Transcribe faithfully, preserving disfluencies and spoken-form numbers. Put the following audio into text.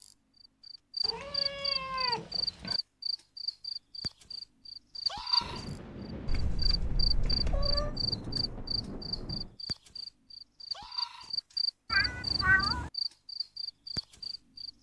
(no speech)